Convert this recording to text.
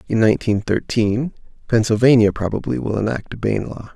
In 1913, Pennsylvania probably will enact a Bain Law.